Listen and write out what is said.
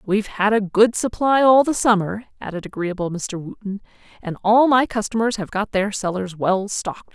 "We've had a good supply all the summer," added agreeable Mr. Wooten, "and all my customers have got their cellars well stocked."